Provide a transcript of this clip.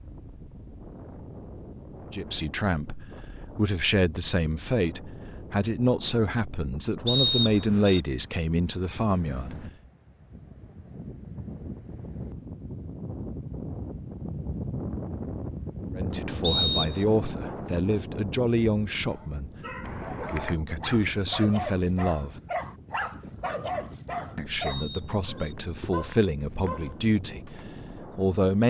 Gypsy Tramp would have shared the same fate had it not so happened that one of the maiden ladies came into the farmyard. Rented for her by the author, there lived a jolly young shopman with whom Katusha soon fell in love. Action at the prospect of fulfilling a public duty, although many